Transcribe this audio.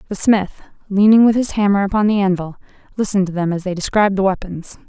The smith, leaning with his hammer upon the anvil, listened to them as they described the weapons.